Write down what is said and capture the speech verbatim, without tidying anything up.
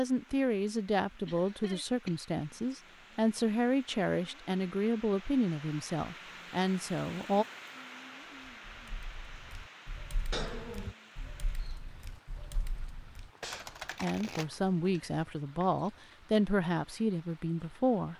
Pleasant theories adaptable to the circumstances, and Sir Harry cherished an agreeable opinion of himself, and so all and for some weeks after the ball than perhaps he had ever been before.